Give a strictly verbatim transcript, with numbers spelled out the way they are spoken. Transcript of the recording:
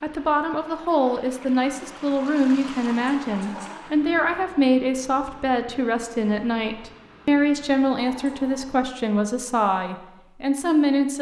At the bottom of the hole is the nicest little room you can imagine, and there I have made a soft bed to rest in at night. Mary's general answer to this question was a sigh, and some minutes